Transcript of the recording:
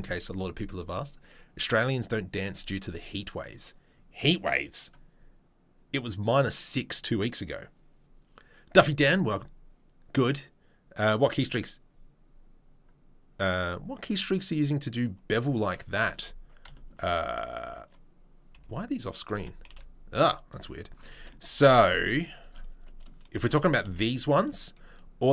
in case a lot of people have asked. Australians don't dance due to the heat waves. Heat waves? It was -6 2 weeks ago. Duffy Dan, well, good. What key streaks are you using to do bevel like that? Why are these off screen? Ah, that's weird. So, if we're talking about these ones,